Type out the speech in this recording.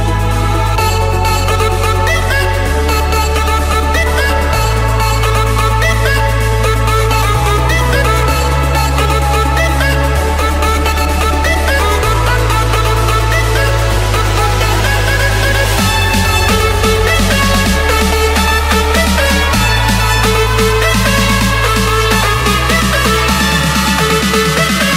(no speech)